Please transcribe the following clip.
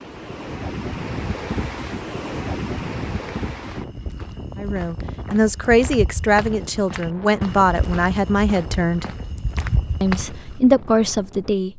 Cairo, and those crazy, extravagant children went and bought it when I had my head turned. Times in the course of the day.